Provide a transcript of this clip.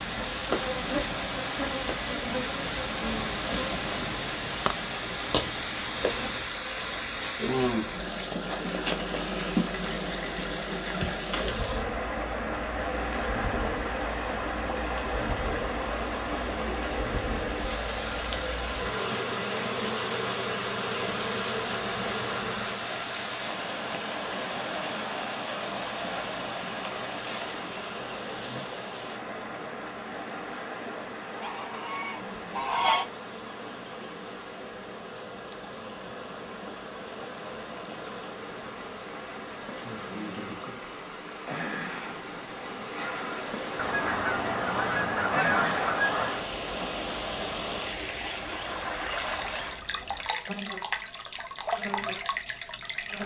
(no speech)